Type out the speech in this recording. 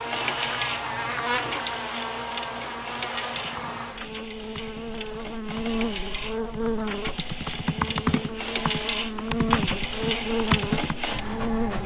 (no speech)